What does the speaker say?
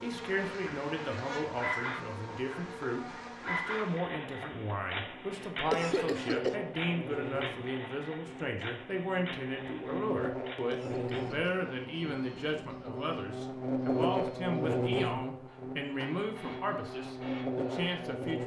He scarcely noted the humble offerings of indifferent fruit, and still more indifferent wine, which the pious Sophia had deemed good enough for the invisible stranger they were intended to allure, but better than even the judgment of others, and whilst him with Eon, and removed from Arbaces the chance of future